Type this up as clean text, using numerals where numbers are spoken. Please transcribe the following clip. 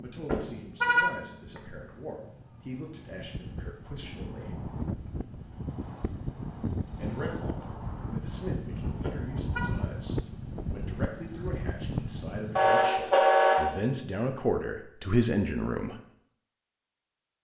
Mottola seemed surprised at this apparent warmth. He looked at Ashton-Kirk questioningly, and Recklow, with Smith-making thunder-use in his eyes, went directly through a hatch in the side of the great ship, and thence down a corridor to his engine room.